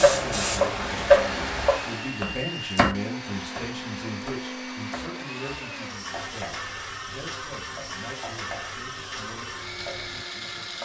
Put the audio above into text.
would be the banishing men from stations in which, in certain emergencies of the state, their presence might be of the greatest moment to the future.